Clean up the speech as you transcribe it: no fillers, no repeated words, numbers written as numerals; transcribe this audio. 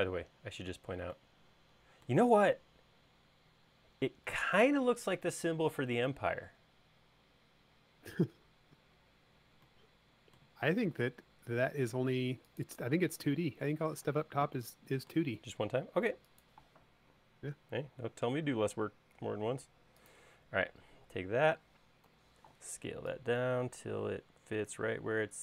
By the way, I should just point out, you know what? It kind of looks like the symbol for the Empire. I think that is only, I think it's 2D. I think all that stuff up top is 2D. Just one time? Okay. Yeah. Hey, don't tell me to do less work more than once. All right, take that, scale that down till it fits right where it's